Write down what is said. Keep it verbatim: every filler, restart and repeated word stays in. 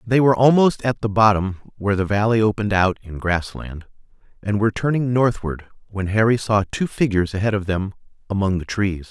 They were almost at the bottom where the valley opened out in grassland, and were turning northward when Harry saw two figures ahead of them among the trees.